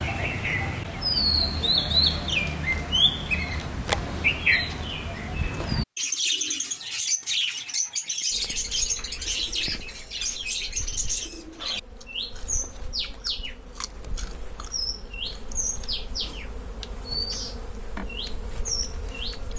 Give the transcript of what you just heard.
(no speech)